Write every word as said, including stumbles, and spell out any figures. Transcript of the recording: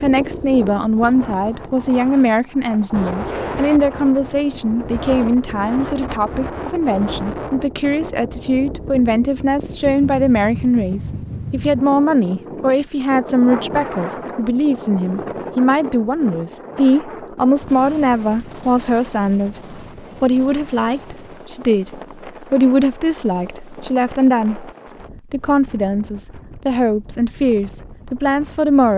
Her next neighbor on one side was a young American engineer, and in their conversation they came in time to the topic of invention and the curious attitude for inventiveness shown by the American race. If he had more money, or if he had some rich backers who believed in him, he might do wonders. He, almost more than ever, was her standard. What he would have liked, she did. What he would have disliked, she left undone. The confidences, the hopes and fears, the plans for the morrow